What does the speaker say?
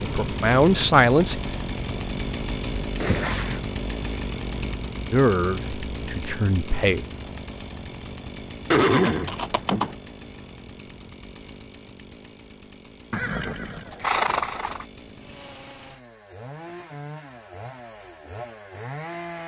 Profound silence. Observed to turn pale.